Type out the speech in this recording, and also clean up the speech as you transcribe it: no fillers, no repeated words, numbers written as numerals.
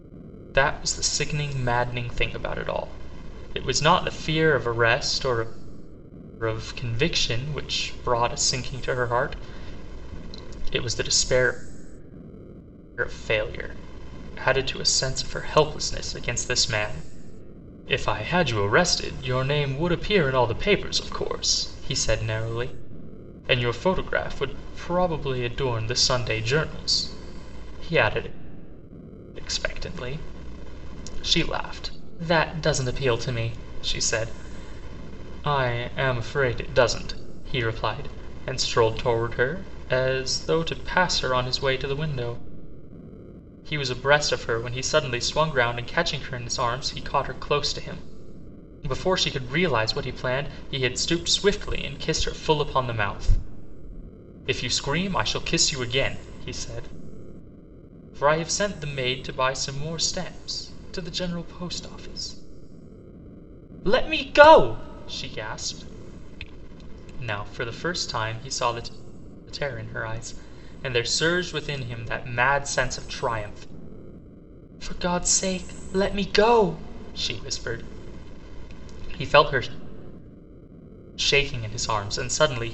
That was the sickening, maddening thing about it all. It was not the fear of arrest or of conviction which brought a sinking to her heart. It was the despair of failure, added to a sense of her helplessness against this man. "If I had you arrested, your name would appear in all the papers, of course," he said narrowly, "and your photograph would probably adorn the Sunday journals," he added expectantly. She laughed. "That doesn't appeal to me," she said. "I am afraid it doesn't," he replied, and strolled toward her, as though to pass her on his way to the window. He was abreast of her when he suddenly swung round, and catching her in his arms, he caught her close to him. Before she could realize what he planned, he had stooped swiftly and kissed her full upon the mouth. "If you scream, I shall kiss you again," he said, "for I have sent the maid to buy some more stamps to the General Post Office." "Let me go!" she gasped. Now, for the first time, he saw the terror in her eyes, and there surged within him that mad sense of triumph. "For God's sake, let me go!" she whispered. He felt her shaking in his arms, and suddenly